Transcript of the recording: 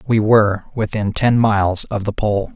We were within 10 miles of the pole.